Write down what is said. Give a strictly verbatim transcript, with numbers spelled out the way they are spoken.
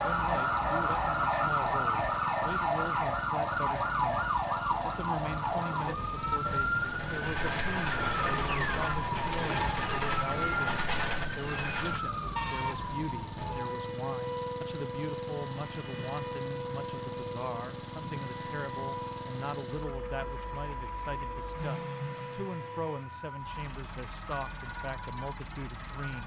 One night grew up in the small rolls. Lay the rolls on a flat buttered pan. Let them remain twenty minutes before baking. There were buffoons, there were conversatorians, there were ballet dancers, there were musicians, there was beauty, there was wine. Much of the beautiful, much of the wanton, much of the bizarre, something of the terrible, and not a little of that which might have excited disgust. To and fro in the seven chambers there stalked, in fact, a multitude of dreams.